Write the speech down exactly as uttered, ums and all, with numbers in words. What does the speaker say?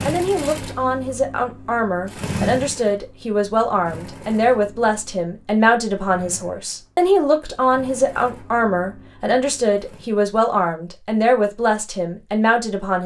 And then he looked on his armor, and understood he was well armed, and therewith blessed him, and mounted upon his horse. Then he looked on his armor, and understood he was well armed, and therewith blessed him, and mounted upon